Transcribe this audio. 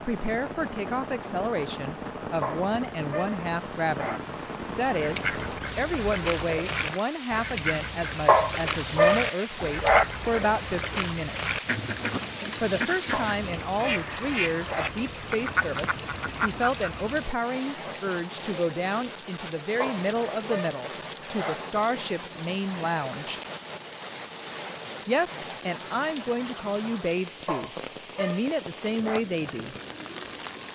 Prepare for takeoff acceleration of 1 1/2 gravities. That is, everyone will weigh 1/2 again as much as his normal Earth weight for about 15 minutes. For the first time in all his 3 years of deep space service, he felt an overpowering urge to go down into the very middle of the middle, to the starship's main lounge. Yes, and I'm going to call you Babe too, and mean it the same way they do.